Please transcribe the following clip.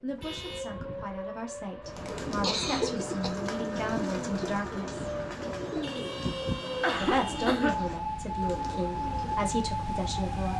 The bush had sunk quite out of our sight. Marble steps were seen leading downwards into darkness. "The best, don't you, Hula?" said the old king, as he took possession of the rock.